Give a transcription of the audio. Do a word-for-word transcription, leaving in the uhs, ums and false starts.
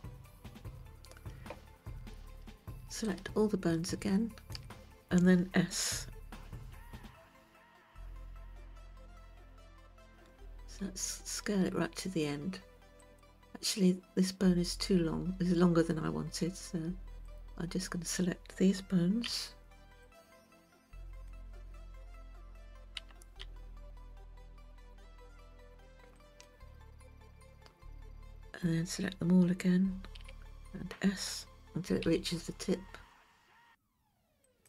Select all the bones again, and then S. So let's scale it right to the end. Actually, this bone is too long, it's longer than I wanted, so I'm just going to select these bones. And then select them all again, and S until it reaches the tip.